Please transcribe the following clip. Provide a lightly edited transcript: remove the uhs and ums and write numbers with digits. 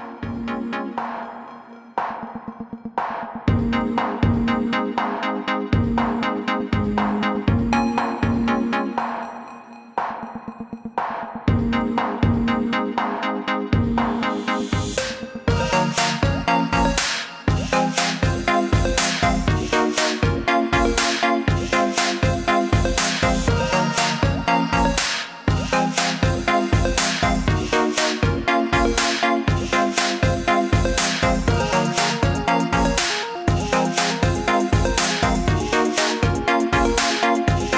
(no speech)